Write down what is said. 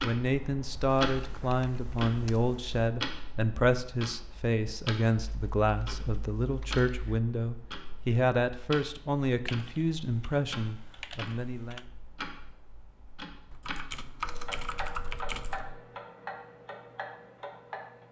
when Nathan Stoddard climbed upon the old shed and pressed his face against the glass of the little church window, he had at first only a confused impression of many lamps.